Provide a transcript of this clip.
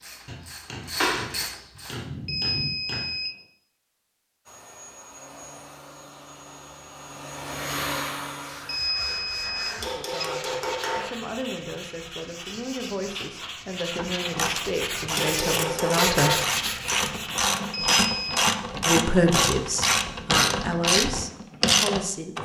While the familiar voices and the familiar mistakes in Beethoven's sonata, the primitives, alloys, polysyllables.